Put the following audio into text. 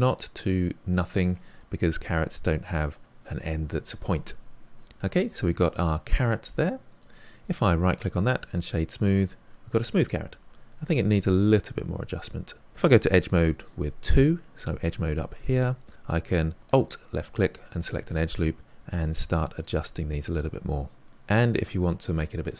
not to nothing, because carets don't have an end that's a point. Okay, so we've got our caret there. If I right click on that and shade smooth, we've got a smooth caret. I think it needs a little bit more adjustment. If I go to edge mode with 2, so edge mode up here, I can Alt left click and select an edge loop and start adjusting these a little bit more. And if you want to make it a bit